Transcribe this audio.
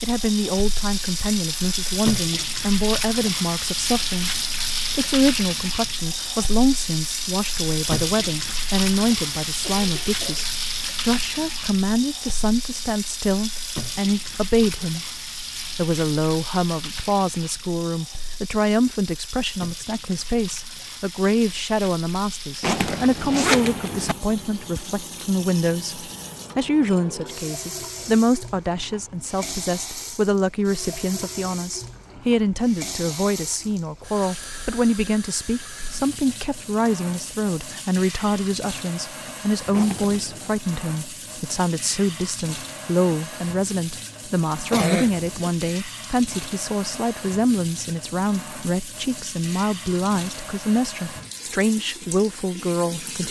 It had been the old-time companion of Mrs. Wanden's and bore evident marks of suffering. Its original complexion was long since washed away by the weather and anointed by the slime of ditches. Russia commanded the sun to stand still, and it obeyed him. There was a low hum of applause in the schoolroom, a triumphant expression on McSnagley's face, a grave shadow on the master's, and a comical look of disappointment reflected from the windows. As usual in such cases, the most audacious and self-possessed were the lucky recipients of the honours. He had intended to avoid a scene or quarrel, but when he began to speak, something kept rising in his throat and retarded his utterance, and his own voice frightened him. It sounded so distant, low, and resonant. The master, on looking at it one day, fancied he saw a slight resemblance in its round red cheeks and mild blue eyes to Clytemnestra. Strange, wilful girl,